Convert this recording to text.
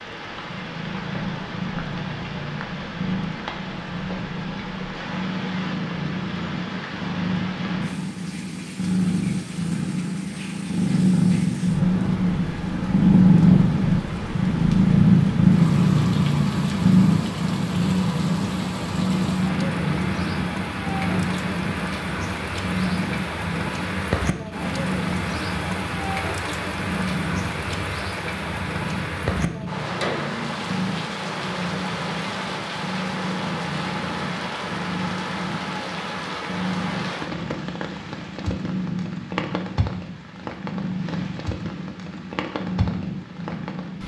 (no speech)